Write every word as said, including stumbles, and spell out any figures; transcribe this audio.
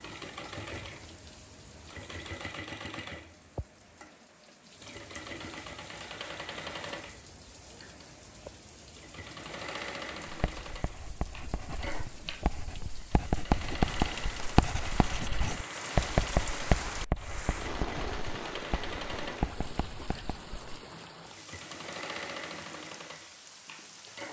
(no speech)